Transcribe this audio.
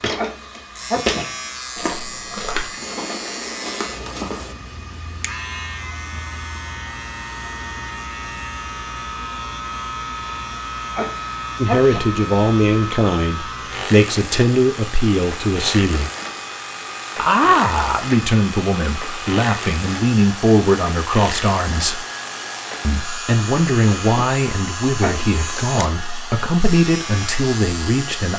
Okay. The heritage of all mankind makes a tender appeal to a seaman. Ah, returned the woman, laughing and leaning forward on her crossed arms. And wondering why and whither he had gone, accompanied it until they reached an